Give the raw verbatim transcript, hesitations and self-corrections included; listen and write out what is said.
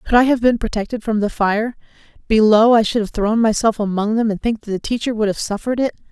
Could I have been protected from the fire? Below, I should have thrown myself among them and think that the teacher would have suffered it.